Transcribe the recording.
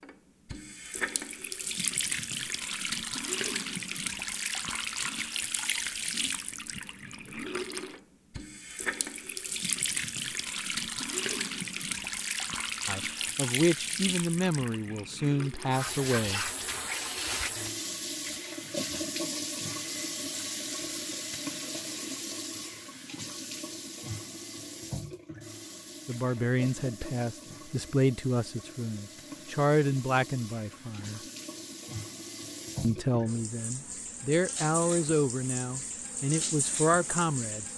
Of which even the memory will soon pass away. The barbarians had passed, displayed to us its ruins, charred and blackened by fire. And tell me then, their hour is over now, and it was for our comrades